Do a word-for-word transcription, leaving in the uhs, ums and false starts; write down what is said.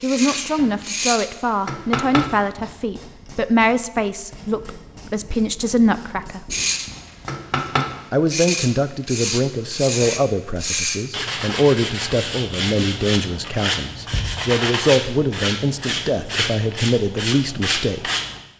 He was not strong enough to throw it far, and it only fell at her feet, but Mary's face looked as pinched as a nutcracker. I was then conducted to the brink of several other precipices, and ordered to step over many dangerous chasms, where the result would have been instant death if I had committed the least mistake.